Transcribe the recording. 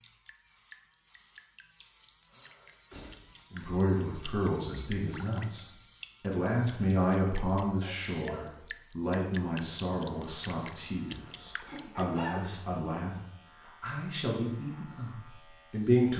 embroidered with pearls as big as nuts. At last may I upon the shore lighten my sorrow with soft tears. Alas, alas, I shall be eaten up. And being too